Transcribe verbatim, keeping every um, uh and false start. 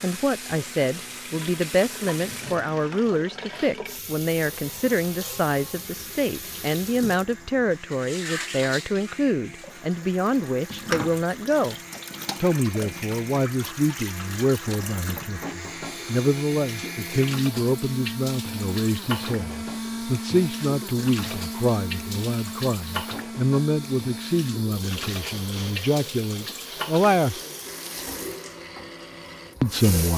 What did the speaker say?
And what, I said, will be the best limit for our rulers to fix when they are considering the size of the state and the amount of territory which they are to include, and beyond which they will not go? Tell me, therefore, why this weeping, and wherefore my affliction? Nevertheless, the king neither opened his mouth nor raised his head, but ceased not to weep and cry with a loud cry, and lament with exceeding lamentation, and ejaculate, Alas! Somewhat.